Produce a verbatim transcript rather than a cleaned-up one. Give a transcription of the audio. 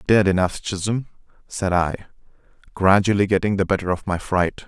Dead enough, Chisholm, said I, gradually getting the better of my fright.